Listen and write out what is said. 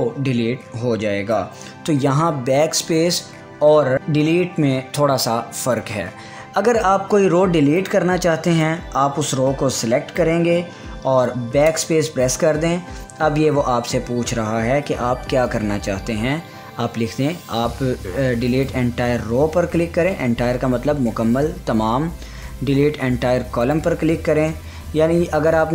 Delete हो जाएगा। तो यहाँ बैक स्पेस और डिलीट में थोड़ा सा फ़र्क है। अगर आप कोई रो डिलीट करना चाहते हैं, आप उस रो को सिलेक्ट करेंगे और बैक स्पेस प्रेस कर दें। अब ये वो आपसे पूछ रहा है कि आप क्या करना चाहते हैं। आप लिख दें, आप डिलीट एंटायर रो पर क्लिक करें। एंटायर का मतलब मुकम्मल, तमाम। डिलीट एंटायर कॉलम पर क्लिक करें। यानी अगर आप